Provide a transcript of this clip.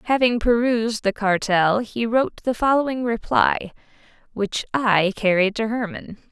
Having perused the cartel, he wrote the following reply, which I carried to Herman.